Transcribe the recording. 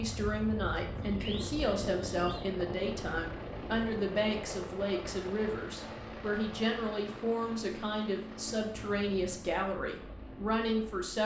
during the night and conceals himself in the daytime under the banks of lakes and rivers, where he generally forms a kind of subterraneous gallery, running for several